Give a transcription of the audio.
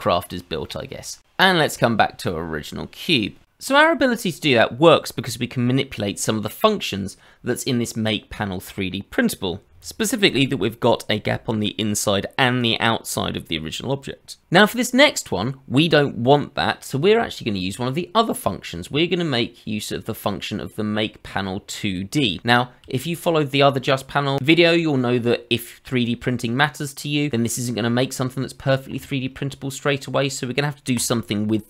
craft is built, I guess. And let's come back to our original cube. So our ability to do that works because we can manipulate some of the functions that's in this make panel 3D printable. Specifically that we've got a gap on the inside and the outside of the original object. Now for this next one, we don't want that, so we're actually going to use one of the other functions. We're going to make use of the function of the make panel 2D. Now, if you followed the other Just Panel video, you'll know that if 3D printing matters to you, then this isn't going to make something that's perfectly 3D printable straight away, so we're going to have to do something with